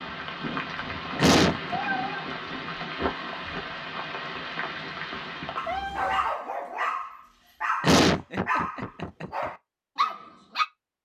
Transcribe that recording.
(no speech)